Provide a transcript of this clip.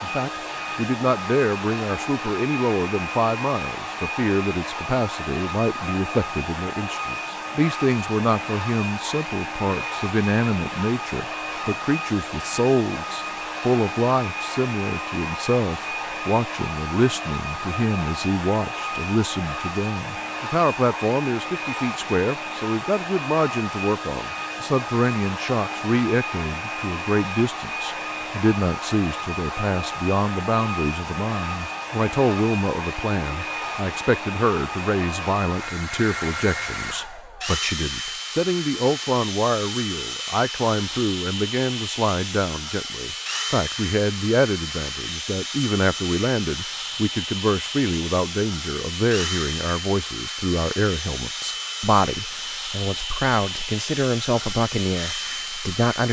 In fact, we did not dare bring our swooper any lower than 5 miles, for fear that its capacity might be reflected in the instruments. These things were not for him simple parts of inanimate nature, but creatures with souls, full of life similar to himself, watching and listening to him as he watched and listened to them. The power platform is 50 feet square, so we've got a good margin to work on. The subterranean shocks re-echoed to a great distance, and did not cease till they passed beyond the boundaries of the mine. When I told Wilma of the plan, I expected her to raise violent and tearful objections, but she didn't. Setting the Ultron wire reel, I climbed through and began to slide down gently. In fact, we had the added advantage that even after we landed, we could converse freely without danger of their hearing our voices through our air helmets. Bobby, and was proud to consider himself a Buccaneer, did not understand